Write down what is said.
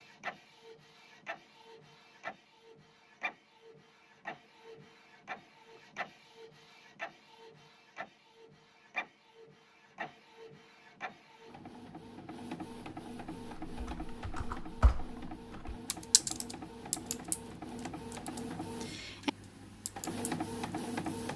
(no speech)